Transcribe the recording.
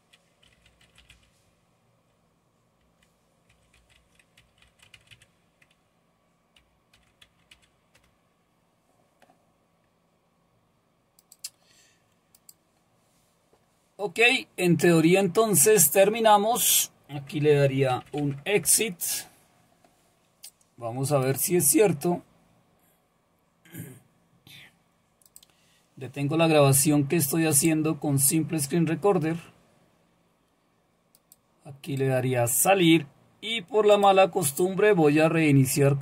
Ok, en teoría entonces terminamos. Aquí le daría un exit. Vamos a ver si es cierto. Detengo la grabación que estoy haciendo con Simple Screen Recorder. Aquí le daría salir y por la mala costumbre voy a reiniciar